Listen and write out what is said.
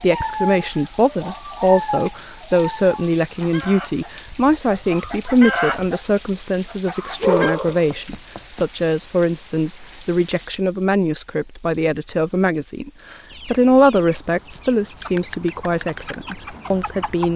The exclamation "bother" also, though certainly lacking in beauty, might, I think, be permitted under circumstances of extreme aggravation, such as, for instance, the rejection of a manuscript by the editor of a magazine, but in all other respects the list seems to be quite excellent. Once had been